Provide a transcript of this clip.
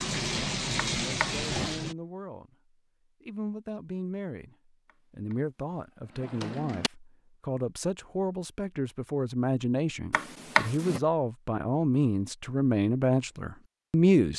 In the world, even without being married, and the mere thought of taking a wife called up such horrible specters before his imagination that he resolved by all means to remain a bachelor. He mused